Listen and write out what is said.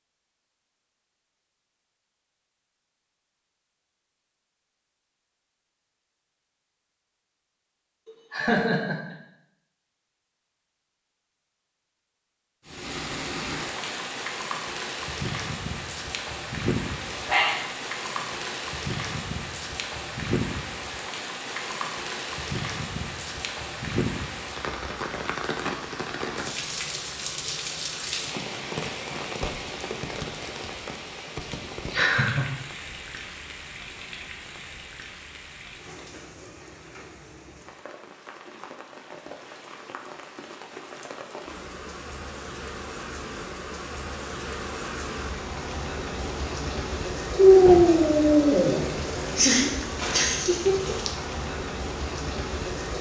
(no speech)